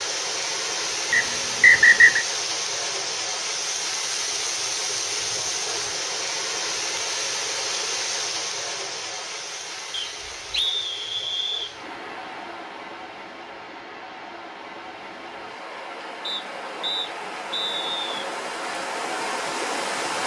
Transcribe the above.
(no speech)